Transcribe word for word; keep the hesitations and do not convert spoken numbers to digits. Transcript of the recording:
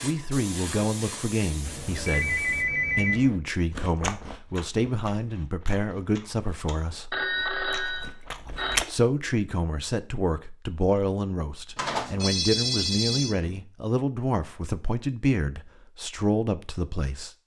"We three will go and look for game," he said. "And you, Tree Comber, will stay behind and prepare a good supper for us." So Tree Comber set to work to boil and roast, and when dinner was nearly ready, a little dwarf with a pointed beard strolled up to the place.